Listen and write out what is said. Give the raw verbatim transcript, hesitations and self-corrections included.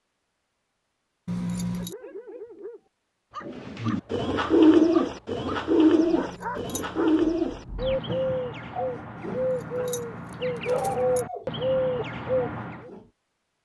(no speech)